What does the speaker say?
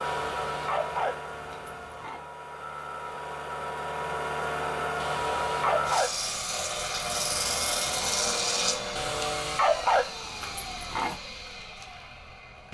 (no speech)